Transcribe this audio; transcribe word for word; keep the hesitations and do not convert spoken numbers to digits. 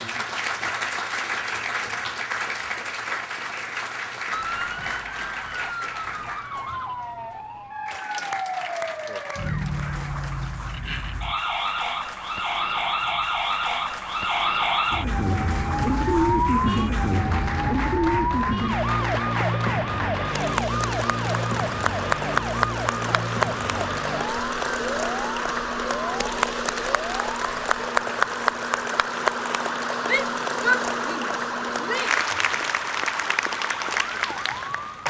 (no speech)